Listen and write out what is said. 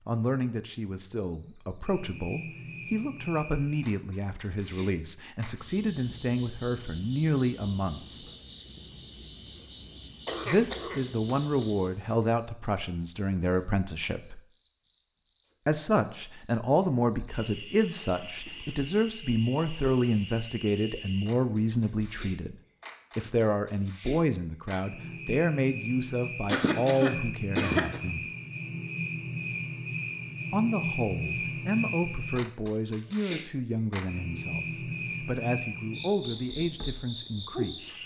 On learning that she was still approachable, he looked her up immediately after his release and succeeded in staying with her for nearly a month. This is the one reward held out to Prussians during their apprenticeship. As such, and all the more because it is such, it deserves to be more thoroughly investigated and more reasonably treated. If there are any boys in the crowd, they are made use of by all who care to have them. On the whole, M.O. preferred boys a year or two younger than himself, but as he grew older, the age difference increased.